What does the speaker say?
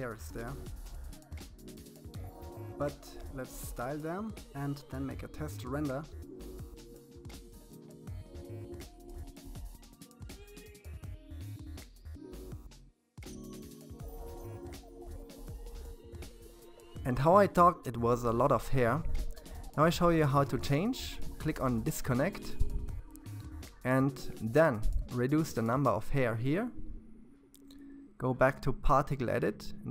hairs there. But let's style them and then make a test render. And how I talked, it was a lot of hair. Now I show you how to change. Click on disconnect and then reduce the number of hair here. Go back to particle edit and